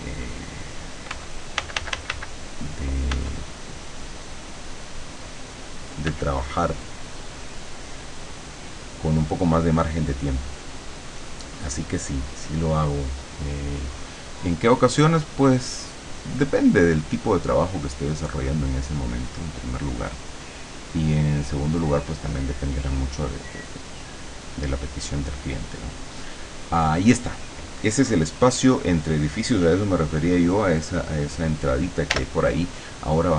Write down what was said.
de trabajar con un poco más de margen de tiempo. Así que sí lo hago. ¿En qué ocasiones? Pues depende del tipo de trabajo que esté desarrollando en ese momento, en primer lugar, y en segundo lugar pues también dependerá mucho de la petición del cliente, ¿no? Ahí está, ese es el espacio entre edificios, a eso me refería yo, a esa entradita que hay por ahí. Ahora